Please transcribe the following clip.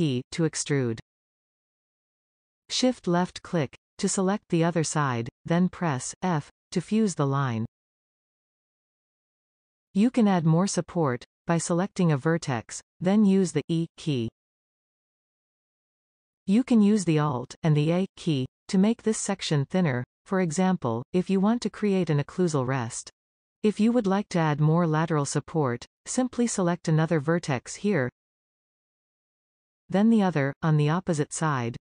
key to extrude. Shift left click to select the other side, then press F to fuse the line. You can add more support by selecting a vertex, then use the E key. You can use the Alt and the A key to make this section thinner, for example, if you want to create an occlusal rest. If you would like to add more lateral support, simply select another vertex here, then the other, on the opposite side,